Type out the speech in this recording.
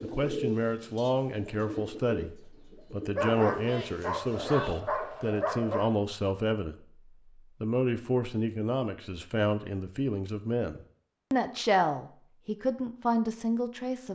The question merits long and careful study, but the general answer is so simple that it seems almost self-evident. The motive force in economics is found in the feelings of men. In that shell, he couldn't find a single trace of